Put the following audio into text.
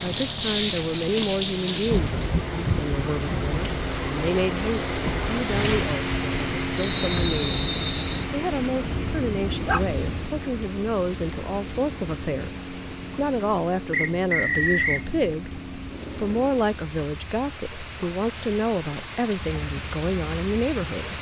By this time there were many more human beings than there were before, and they made haste and threw down the oak while there was still some remaining. He had a most pertinacious way of poking his nose into all sorts of affairs, not at all after the manner of the usual pig, but more like a village gossip who wants to know about everything that is going on in the neighborhood.